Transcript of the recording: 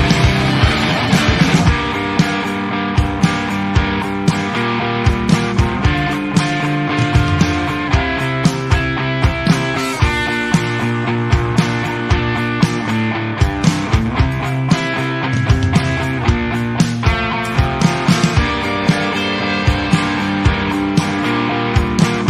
(no speech)